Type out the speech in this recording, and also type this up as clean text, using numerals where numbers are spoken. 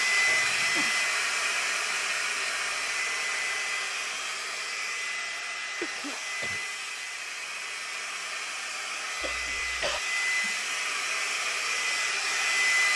(no speech)